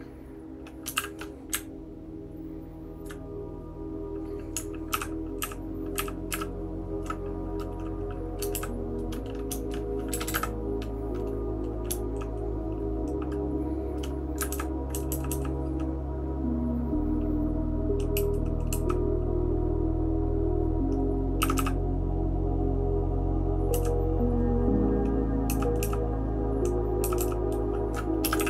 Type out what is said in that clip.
(no speech)